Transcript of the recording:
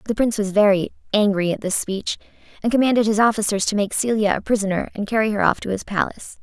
The prince was very angry at this speech and commanded his officers to make Celia a prisoner and carry her off to his palace.